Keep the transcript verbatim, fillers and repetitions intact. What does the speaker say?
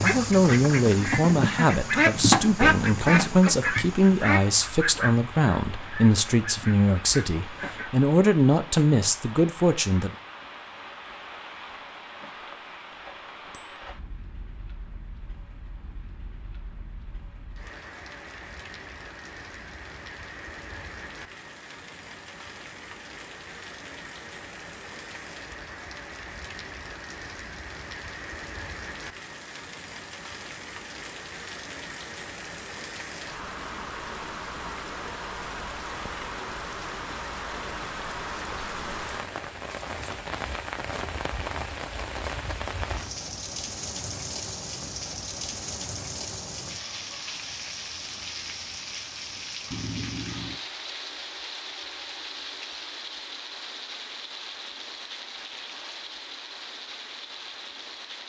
I have known a young lady form a habit of stooping in consequence of keeping the eyes fixed on the ground, in the streets of New York City, in order not to miss the good fortune that